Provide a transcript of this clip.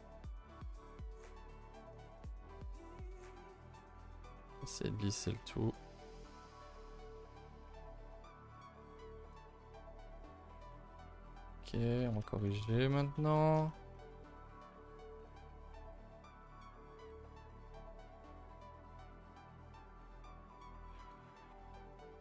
Essayer de lisser le tout. Ok, on va corriger maintenant.